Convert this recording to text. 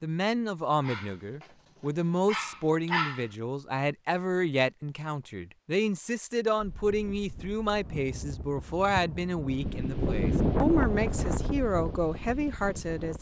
The men of Ahmednagar were the most sporting individuals I had ever yet encountered. They insisted on putting me through my paces before I had been a week in the place. Homer makes his hero go heavy-hearted as